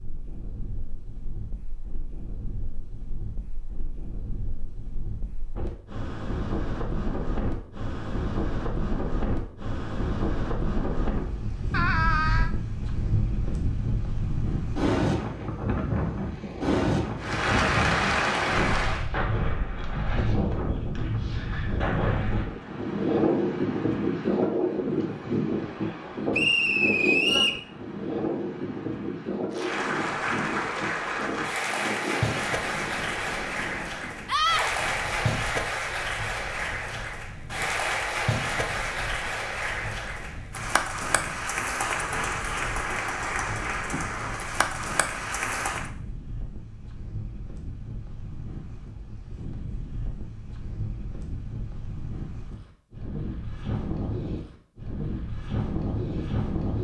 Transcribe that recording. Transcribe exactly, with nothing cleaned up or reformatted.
(no speech)